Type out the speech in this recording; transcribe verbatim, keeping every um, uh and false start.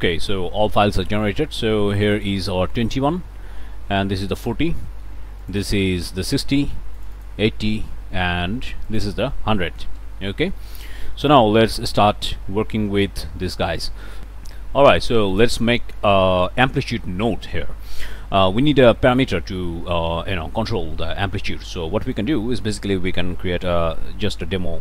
Okay, so all files are generated. So here is our twenty-one, and this is the forty, this is the sixty, eighty, and this is the one hundred. Okay, so now let's start working with these guys. Alright, so let's make a amplitude node here. Uh, we need a parameter to uh, you know control the amplitude. So what we can do is basically we can create a just a demo